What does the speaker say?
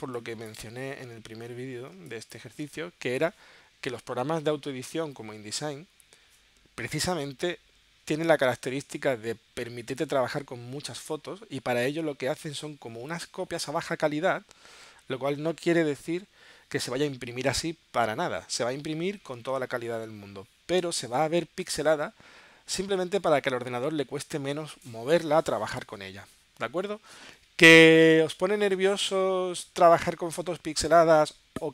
por lo que mencioné en el primer vídeo de este ejercicio, que era que los programas de autoedición como InDesign precisamente tienen la característica de permitirte trabajar con muchas fotos, y para ello lo que hacen son como unas copias a baja calidad, lo cual no quiere decir que se vaya a imprimir así para nada. Se va a imprimir con toda la calidad del mundo, pero se va a ver pixelada simplemente para que al ordenador le cueste menos moverla, trabajar con ella. ¿De acuerdo? ¿Que os pone nerviosos trabajar con fotos pixeladas o